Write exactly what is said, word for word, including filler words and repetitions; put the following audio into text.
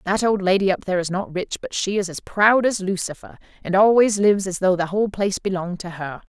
That old lady up there is not rich, but she is as proud as Lucifer, and always lives as though the whole place belonged to her.